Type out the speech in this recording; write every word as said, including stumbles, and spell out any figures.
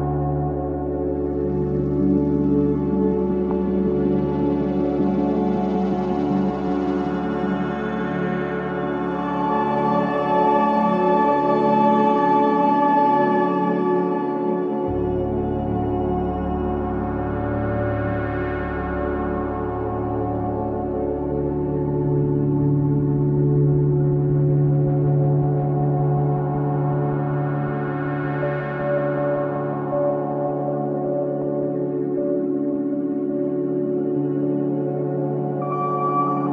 (no speech)